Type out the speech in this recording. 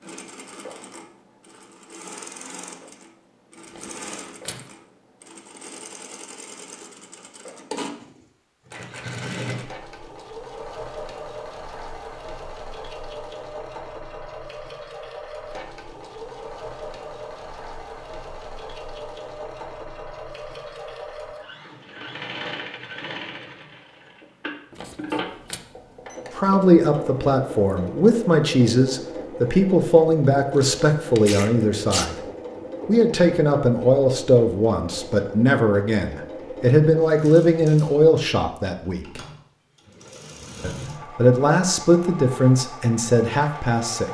Proudly up the platform, with my cheeses, the people falling back respectfully on either side. We had taken up an oil stove once, but never again. It had been like living in an oil shop that week. But at last split the difference and said 6:30.